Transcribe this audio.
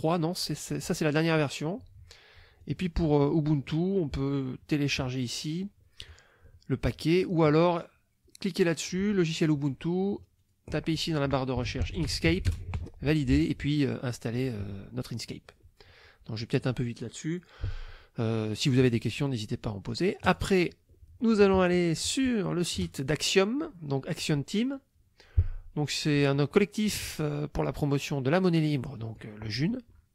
3, non, ça c'est la dernière version. Et puis pour Ubuntu, on peut télécharger ici le paquet, ou alors cliquer là-dessus, logiciel Ubuntu, taper ici dans la barre de recherche Inkscape, valider, et puis installer notre Inkscape. Donc je vais peut-être un peu vite là-dessus. Si vous avez des questions, n'hésitez pas à en poser. Après, nous allons aller sur le site d'Axiom, donc Axiom Team. Donc c'est un collectif pour la promotion de la monnaie libre, donc le June.